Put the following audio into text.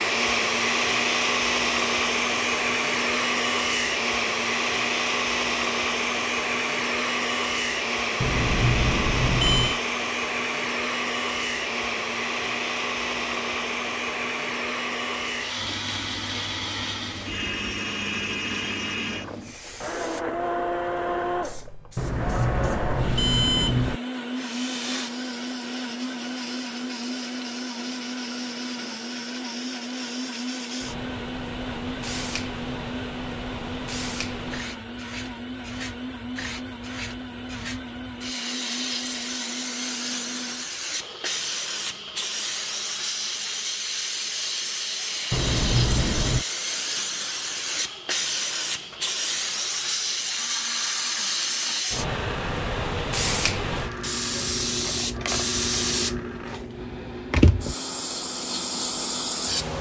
(no speech)